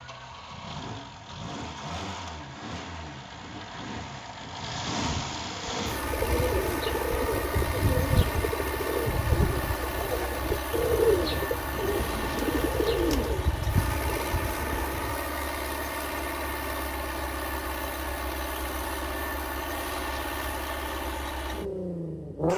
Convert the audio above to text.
(no speech)